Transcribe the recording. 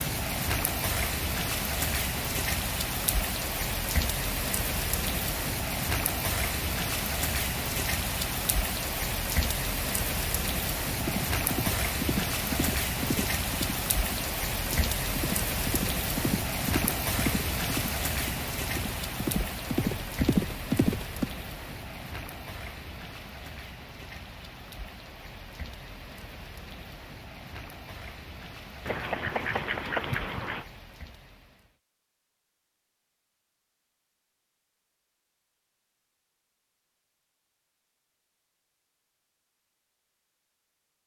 (no speech)